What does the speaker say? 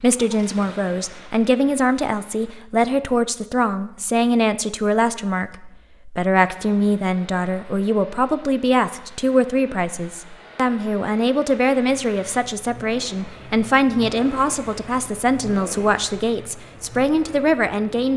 Mr. Dinsmore rose, and giving his arm to Elsie, led her towards the throng, saying in answer to her last remark, "Better act through me then, daughter, or you will probably be asked 2 or 3 prices." Them who, unable to bear the misery of such a separation, and finding it impossible to pass the sentinels who watched the gates, sprang into the river and gained